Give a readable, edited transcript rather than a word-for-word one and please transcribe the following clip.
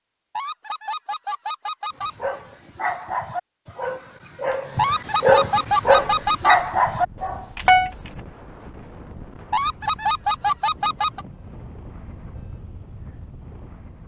(no speech)